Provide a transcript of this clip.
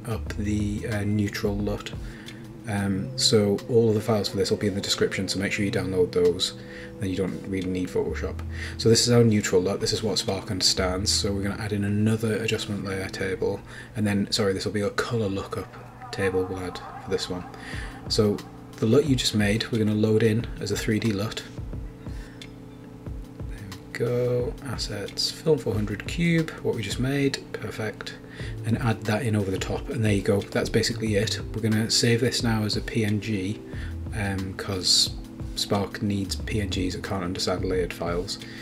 up the neutral LUT. So all of the files for this will be in the description, so make sure you download those, then you don't really need Photoshop. So this is our neutral LUT, this is what Spark understands, so we're going to add in another adjustment layer table, and then, sorry, this will be a colour lookup table we'll add for this one. So the LUT you just made, we're going to load in as a 3D LUT. There we go, assets, film 400 cube, what we just made, perfect. And add that in over the top, and there you go, that's basically it. We're going to save this now as a PNG because Spark needs PNGs, it can't understand layered files.